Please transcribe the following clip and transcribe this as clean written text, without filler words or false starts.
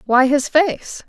Why his face?